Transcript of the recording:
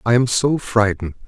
I am so frightened.